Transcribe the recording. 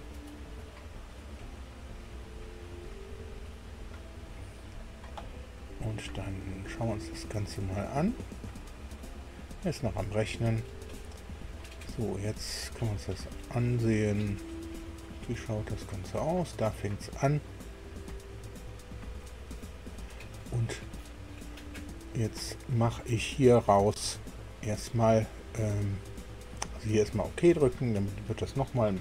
Und dann schauen wir uns das Ganze mal an. Er ist noch am Rechnen. So, jetzt können wir uns das ansehen. Wie schaut das Ganze aus? Da fängt es an. Und jetzt mache ich hier raus erstmal, also hier erstmal OK drücken, dann wird das nochmal